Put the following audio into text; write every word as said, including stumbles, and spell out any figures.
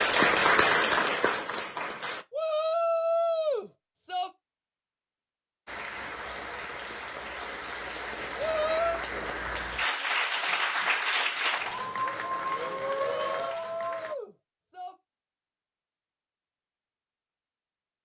Woo! So